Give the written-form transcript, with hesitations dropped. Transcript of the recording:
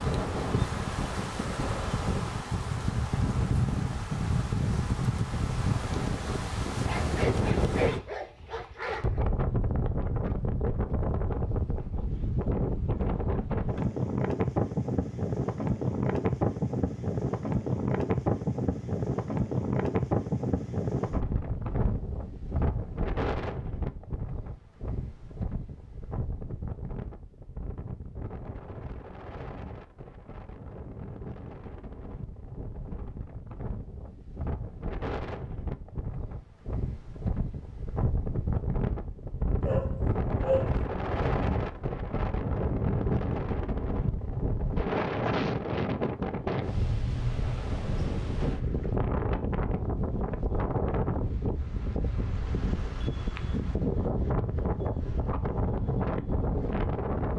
(no speech)